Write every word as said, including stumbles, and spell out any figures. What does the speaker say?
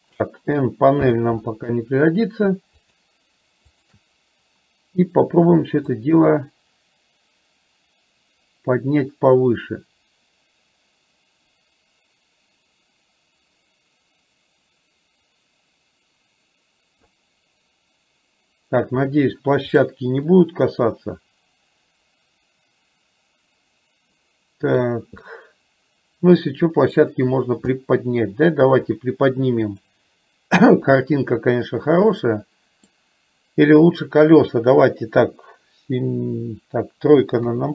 Так, M-панель нам пока не пригодится. И попробуем все это дело поднять повыше. Так, надеюсь, площадки не будут касаться. Так. Ну, если что, площадки можно приподнять. Да, давайте приподнимем. Картинка, конечно, хорошая. Или лучше колеса. Давайте так. Так, тройка на нам.